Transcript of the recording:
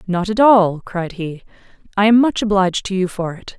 "Not at all," cried he. "I am much obliged to you for it.